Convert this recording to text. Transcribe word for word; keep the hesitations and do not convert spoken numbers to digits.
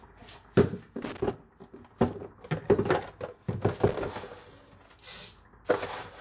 (no speech)